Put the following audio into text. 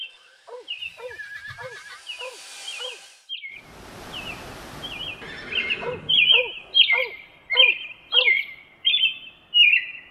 (no speech)